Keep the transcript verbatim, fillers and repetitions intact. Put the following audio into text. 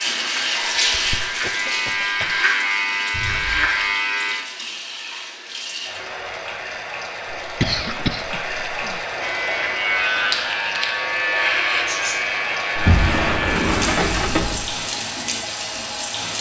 (no speech)